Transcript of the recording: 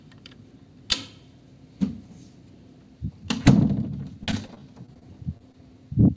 (no speech)